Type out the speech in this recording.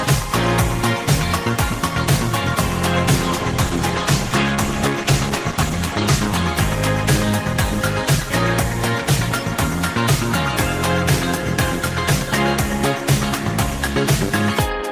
(no speech)